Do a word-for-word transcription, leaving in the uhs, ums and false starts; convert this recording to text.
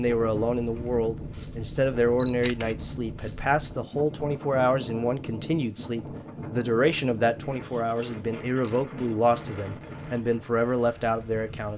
They were alone in the world. Instead of their ordinary night's sleep, had passed the whole twenty-four hours in one continued sleep. The duration of that twenty-four hours had been irrevocably lost to them, and been forever left out of their account